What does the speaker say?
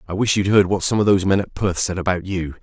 I wish you'd heard what some of those men at Perth said about you.